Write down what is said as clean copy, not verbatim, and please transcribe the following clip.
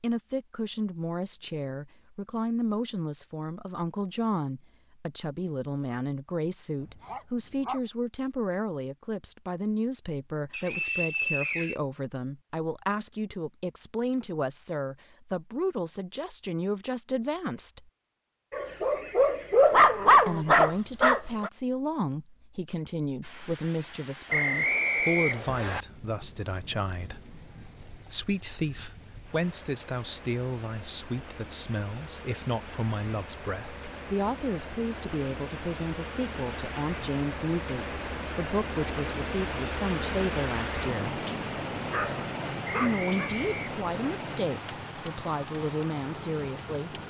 In a thick cushioned Morris chair reclined the motionless form of Uncle John, a chubby little man in a gray suit, whose features were temporarily eclipsed by the newspaper that was spread carefully over them. "I will ask you to explain to us, sir, the brutal suggestion you have just advanced." "And I'm going to take Patsy along," he continued, with a mischievous grin. Forward, Violet, thus did I chide. Sweet thief, whence didst thou steal thy sweet that smells, if not from my love's breath? The author is pleased to be able to present a sequel to Aunt Jane's Nieces, the book which was received with so much favor last year. "No, indeed, quite a mistake," replied the little man seriously.